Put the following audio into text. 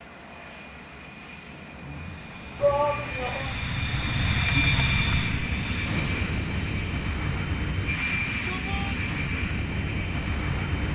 (no speech)